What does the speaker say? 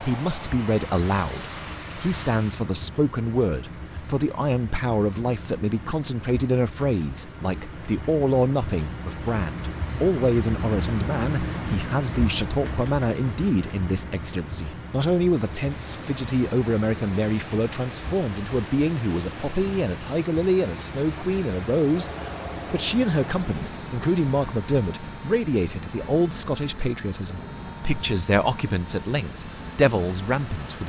He must be read aloud. He stands for the spoken word, for the iron power of life that may be concentrated in a phrase, like the all or nothing of Brand. Always an orotund man, he has the Chautauqua manner indeed in this exigency. Not only was the tense, fidgety, over-American Mary Fuller transformed into a being who was a poppy and a tiger lily and a snow queen and a rose, but she and her company, including Mark McDermott, radiated the old Scottish patriotism. Pictures their occupants at length, devils rampant with